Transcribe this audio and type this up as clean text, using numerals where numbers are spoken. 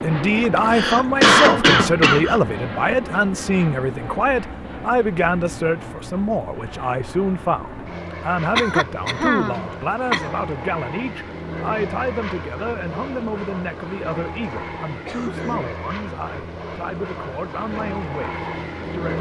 Indeed, I found myself considerably elevated by it, and seeing everything quiet, I began to search for some more, which I soon found. And having cut down 2 large bladders, about 1 gallon each, I tied them together and hung them over the neck of the other eagle, and 2 smaller ones I tied with a cord round my own waist.